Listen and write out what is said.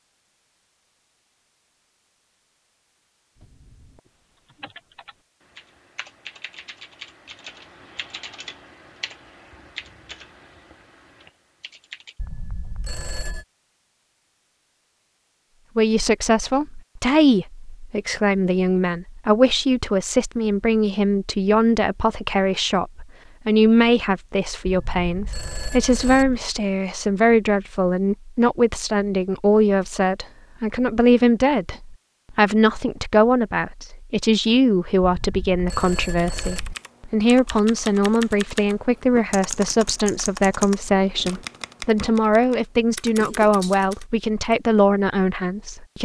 Were you successful? Tay! Exclaimed the young man. I wish you to assist me in bringing him to yonder apothecary's shop, and you may have this for your pains. It is very mysterious and very dreadful, and notwithstanding all you have said, I cannot believe him dead. I have nothing to go on about. It is you who are to begin the controversy. And hereupon Sir Norman briefly and quickly rehearsed the substance of their conversation. Then tomorrow, if things do not go on well, we can take the law in our own hands.